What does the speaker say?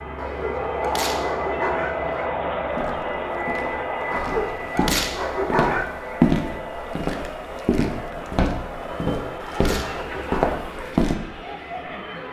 (no speech)